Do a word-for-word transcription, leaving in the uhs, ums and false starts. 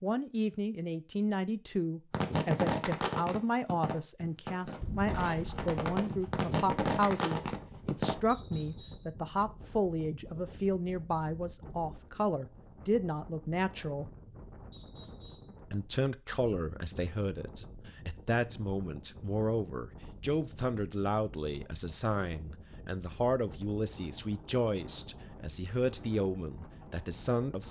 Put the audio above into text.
One evening in eighteen ninety-two, as I stepped out of my office and cast my eyes toward one group of hop houses, it struck me that the hop foliage of a field nearby was off color, did not look natural, and turned color as they heard it. At that moment, moreover, Jove thundered loudly as a sign, and the heart of Ulysses rejoiced as he heard the omen that the son of